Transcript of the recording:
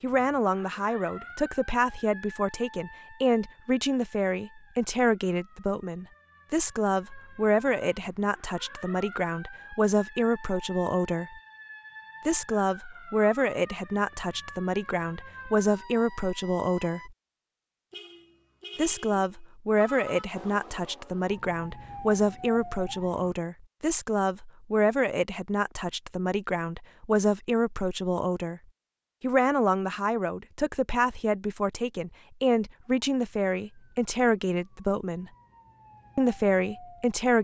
He ran along the high road, took the path he had before taken, and, reaching the ferry, interrogated the boatman. This glove, wherever it had not touched the muddy ground, was of irreproachable odor. This glove, wherever it had not touched the muddy ground, was of irreproachable odor. This glove, wherever it had not touched the muddy ground, was of irreproachable odor. This glove, wherever it had not touched the muddy ground, was of irreproachable odor. He ran along the high road, took the path he had before taken, and, reaching the ferry, interrogated the boatman.